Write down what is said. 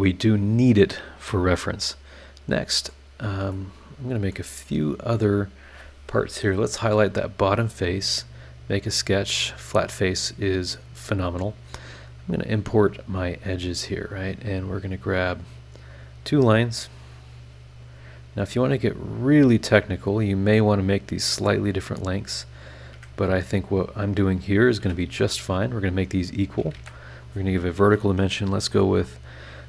we do need it for reference. Next, I'm going to make a few other parts here. Let's highlight that bottom face, make a sketch. Flat face is phenomenal. I'm going to import my edges here, right? And we're going to grab 2 lines. Now if you want to get really technical, you may want to make these slightly different lengths, but I think what I'm doing here is going to be just fine. We're going to make these equal. We're going to give a vertical dimension. Let's go with